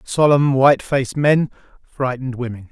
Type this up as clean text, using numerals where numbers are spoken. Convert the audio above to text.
Solemn white-faced men, frightened women.